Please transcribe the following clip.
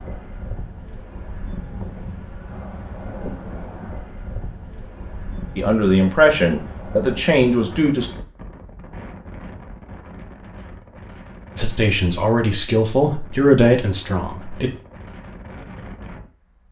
Under the impression that the change was due to stations already skillful, erudite, and strong.